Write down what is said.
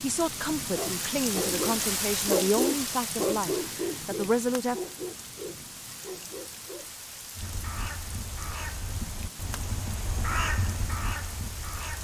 He sought comfort in clinging to the contemplation of the only fact of life, that the resolute